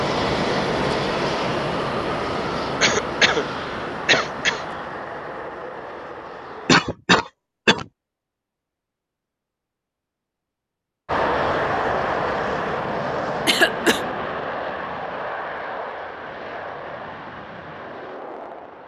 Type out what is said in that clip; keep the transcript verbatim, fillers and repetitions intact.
(no speech)